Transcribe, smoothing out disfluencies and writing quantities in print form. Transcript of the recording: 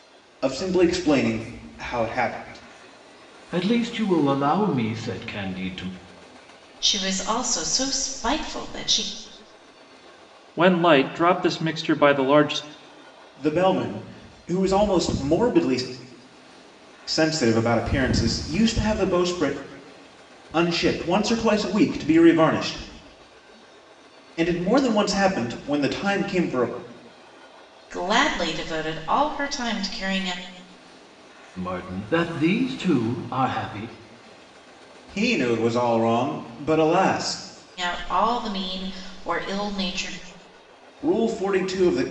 of simply explaining how it happened. At least you will allow me, said Candide, to... She was also so spiteful that she... When Light dropped this mixture by the large... The bellman, who was almost morbidly sensitive about appearances, used to have the bowsprit unshipped once or twice a week to be revarnished. And it more than once happened when the time came for a... Gladly devoted all her time to carrying out... Martin, that these two are happy. He knew it was all wrong, but alas... Out all the mean or ill-natured... Rule 42 of the